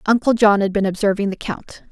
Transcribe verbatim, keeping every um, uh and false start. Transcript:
Uncle John had been observing the Count.